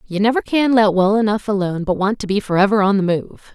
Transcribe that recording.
You never can let well enough alone but want to be forever on the move.